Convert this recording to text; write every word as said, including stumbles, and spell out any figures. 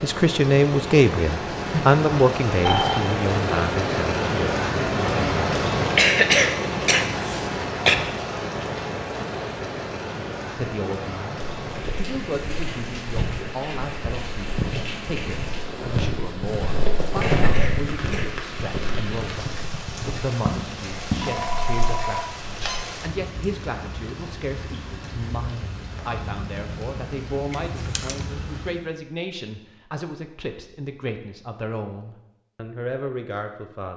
His Christian name was Gabriel, and on working days he was a young lad who came to worship with his mother. Said the old man, "To do good is a duty we owe to all our fellow creatures. Take this, and wish it were more. Find out where you do your strength and your work. The multitude sheds tears of gratitude, and yet his gratitude will scarce equal to mine. I found therefore that they bore my disappointment with great resignation, as it was eclipsed in the greatness of their own." And her ever regardful father